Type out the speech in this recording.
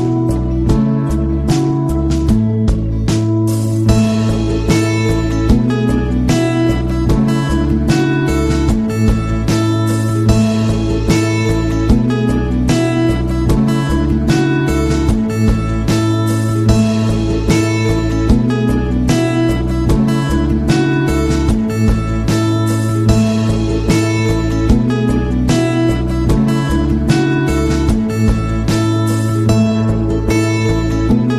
(no speech)